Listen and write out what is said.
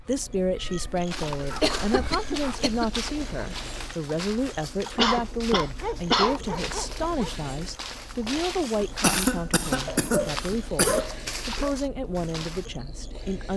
This spirit, she sprang forward, and her confidence did not deceive her. Her resolute effort threw back the lid, and gave to her astonished eyes the view of a white cotton counterpane, properly folded, reposing at one end of the chest, in